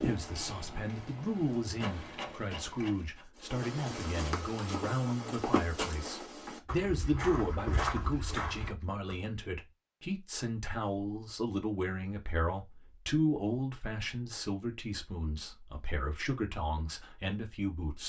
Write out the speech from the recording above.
Here's the saucepan that the gruel was in, cried Scrooge, starting off again and going round the fireplace. There's the door by which the ghost of Jacob Marley entered. Heats and towels, a little wearing apparel, 2 old-fashioned silver teaspoons, a pair of sugar tongs, and a few boots.